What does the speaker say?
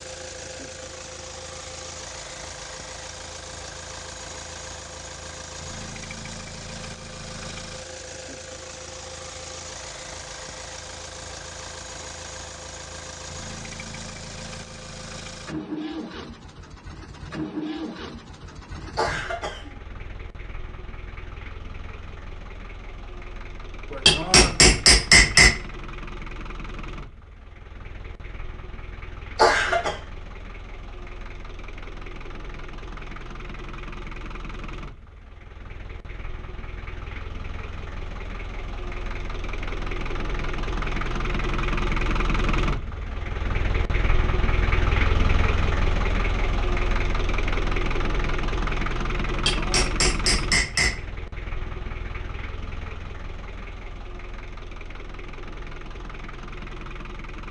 (no speech)